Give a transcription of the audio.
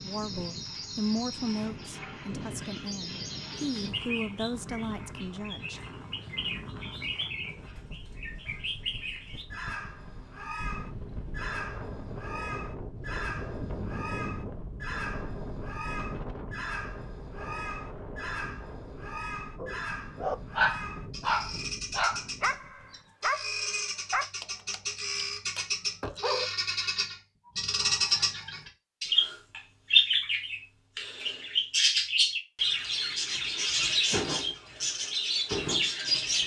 warble, immortal notes, and Tuscan air. He who of those delights can judge.